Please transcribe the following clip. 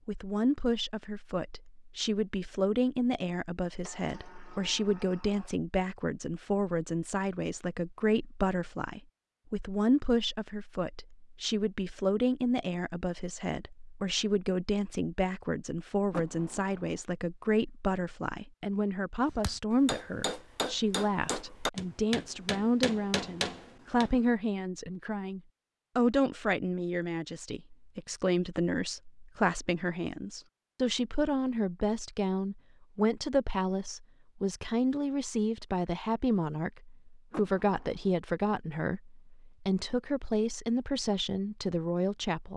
With one push of her foot, she would be floating in the air above his head, or she would go dancing backwards and forwards and sideways like a great butterfly. With one push of her foot, she would be floating in the air above his head, or she would go dancing backwards and forwards and sideways like a great butterfly. And when her papa stormed at her, she laughed and danced round and round him, clapping her hands and crying, "Oh, don't frighten me, Your Majesty," exclaimed the nurse, clasping her hands. So she put on her best gown, went to the palace, was kindly received by the happy monarch, who forgot that he had forgotten her, and took her place in the procession to the royal chapel.